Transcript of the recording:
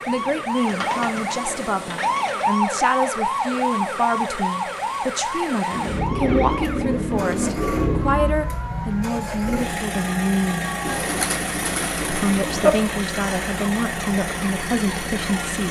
and the great moon hung just above them, and the shadows were few and far between, the Tree Mother came walking through the forest, quieter and more beautiful than the moon, on which the banker's daughter had been wont to look from the pleasant cushioned seat